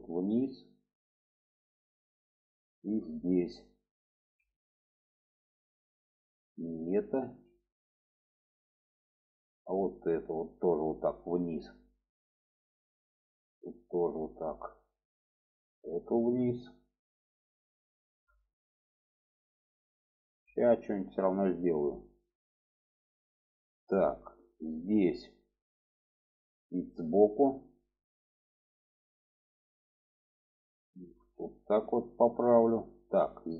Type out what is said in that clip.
вниз и здесь. Не это, а вот это вот тоже вот так вниз. Тут тоже вот так. Это вниз. Сейчас что-нибудь все равно сделаю. Так, здесь и сбоку. Вот так вот поправлю. Так,